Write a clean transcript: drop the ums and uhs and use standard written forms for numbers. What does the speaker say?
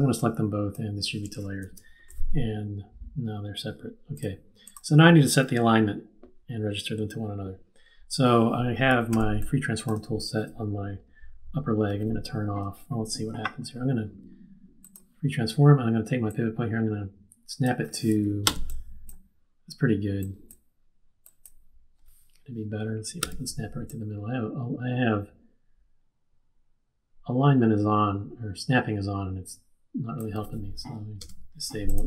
I'm going to select them both and distribute to layers. And now they're separate. Okay, so now I need to set the alignment and register them to one another. So I have my free transform tool set on my upper leg. I'm going to turn off. Well, let's see what happens here. I'm going to free transform, and I'm going to take my pivot point here. I'm going to snap it to, it's pretty good. Could it be better? Let's see if I can snap it right to the middle. I have alignment is on, or snapping is on, and it's not really helping me, so let me disable it.